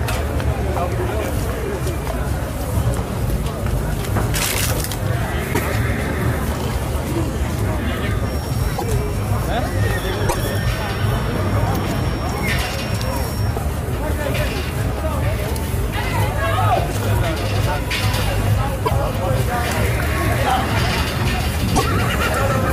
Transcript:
(no speech)